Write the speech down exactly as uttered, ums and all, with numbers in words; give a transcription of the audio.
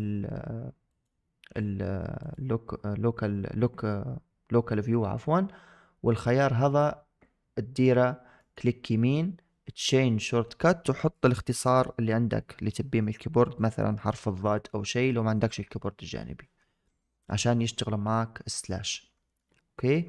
اللوك لوكال لوك لوكال فيو عفوا، والخيار هذا تديره كليك يمين تشينج شورت كات وحط الاختصار اللي عندك اللي تبيه من الكيبورد، مثلا حرف الضاد او شيء لو ما عندكش الكيبورد الجانبي عشان يشتغل معك سلاش. اوكي